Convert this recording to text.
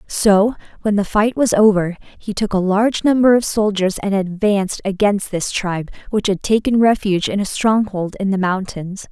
So, when the fight was over, he took a large number of soldiers and advanced against this tribe, which had taken refuge in a stronghold in the mountains.